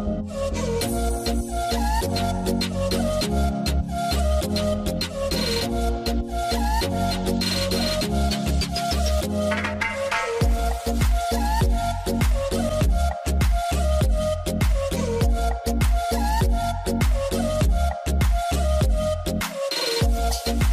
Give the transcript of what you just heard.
(no speech)